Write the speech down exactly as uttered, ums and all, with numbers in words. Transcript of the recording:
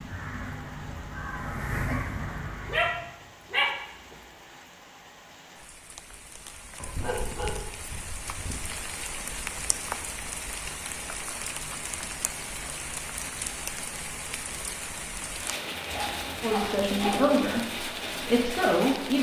It's so,